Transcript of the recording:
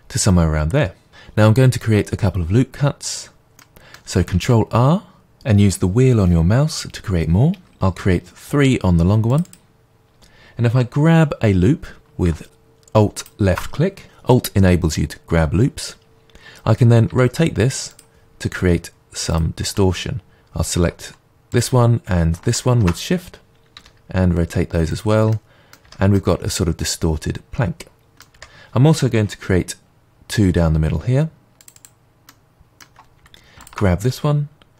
to somewhere around there. Now I'm going to create a couple of loop cuts. So Control R and use the wheel on your mouse to create more. I'll create 3 on the longer one. And if I grab a loop with Alt left click, Alt enables you to grab loops. I can then rotate this to create some distortion. I'll select this one and this one with Shift and rotate those as well. And we've got a sort of distorted plank. I'm also going to create 2 down the middle here. Grab this one